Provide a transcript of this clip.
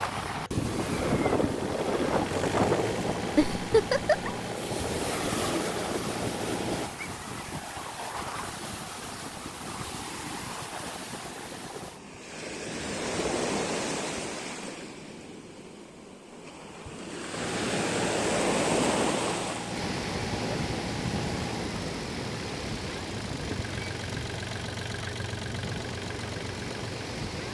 (no speech)